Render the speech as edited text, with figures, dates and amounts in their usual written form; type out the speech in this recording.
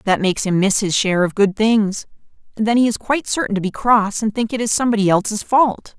That makes him miss his share of good things. And then he is quite certain to be cross and think it is somebody else's fault.